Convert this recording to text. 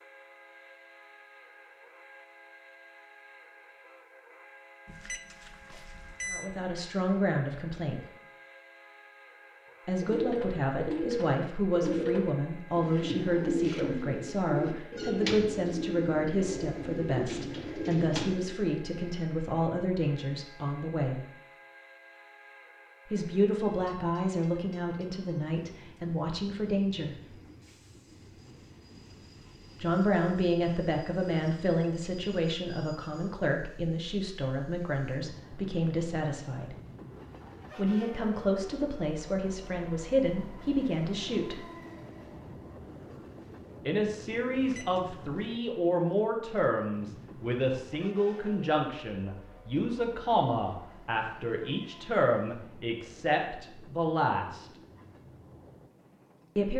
Without a strong ground of complaint. As good luck would have it, his wife, who was a free woman, although she heard the secret with great sorrow, had the good sense to regard his step for the best, and thus he was free to contend with all other dangers on the way. His beautiful black eyes are looking out into the night and watching for danger. John Brown, being at the beck of a man filling the situation of a common clerk in the shoe store of McGrunder's, became dissatisfied. When he had come close to the place where his friend was hidden, he began to shoot. In a series of 3 or more terms with a single conjunction, use a comma after each term except the last.